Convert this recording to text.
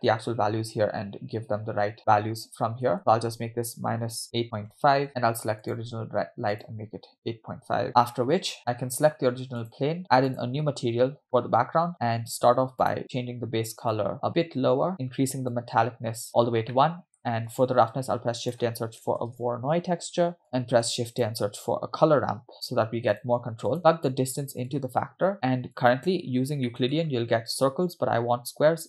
the actual values here and give them the right values from here. So I'll just make this minus 8.5 and I'll select the original light and make it 8.5. After which I can select the original plane, add in a new material for the background, and start off by changing the base color a bit lower, increasing the metallicness all the way to 1. And for the roughness, I'll press Shift A and search for a Voronoi texture and press Shift A and search for a color ramp so that we get more control. Plug the distance into the factor, and currently using Euclidean, you'll get circles, but I want squares.